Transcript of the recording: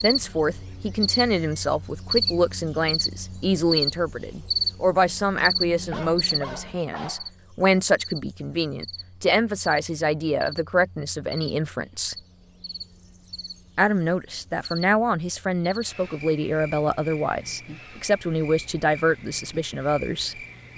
Thenceforth, he contented himself with quick looks and glances, easily interpreted, or by some acquiescent motion of his hands, when such could be convenient, to emphasize his idea of the correctness of any inference. Adam noticed that from now on his friend never spoke of Lady Arabella otherwise, except when he wished to divert the suspicion of others.